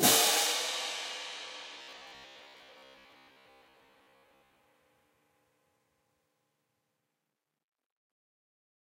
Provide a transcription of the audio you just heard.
(no speech)